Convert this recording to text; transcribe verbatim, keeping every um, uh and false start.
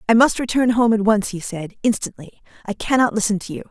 I must return home at once, he said, instantly. I cannot listen to you.